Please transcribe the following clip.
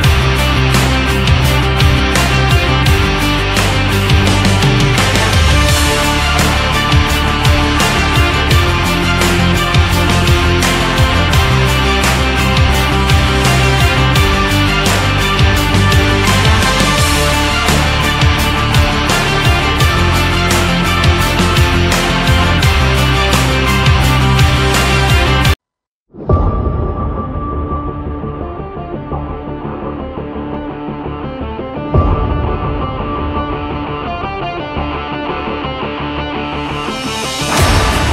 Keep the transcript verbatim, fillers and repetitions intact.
(no speech)